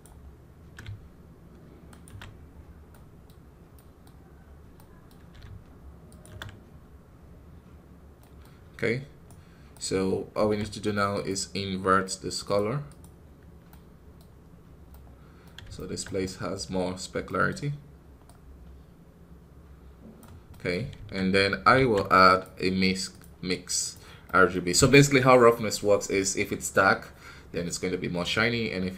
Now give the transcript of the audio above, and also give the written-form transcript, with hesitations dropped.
Okay, so all we need to do now is invert this color so this place has more specularity. Okay, and then I will add a mix RGB. So basically how roughness works is if it's dark then it's going to be more shiny, and if